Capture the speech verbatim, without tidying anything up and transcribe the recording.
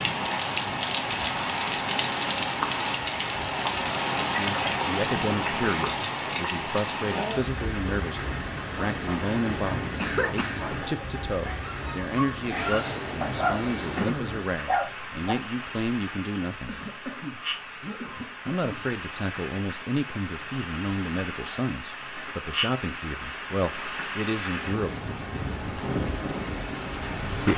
The epidemic period will be frustrated physically and nervously, racked in bone and body, ached from tip to toe, their energy exhausted and their spines as limp as a rag, and yet you claim you can do nothing. I'm not afraid to tackle almost any kind of fever known to medical science, but the shopping fever, well, it is incurable.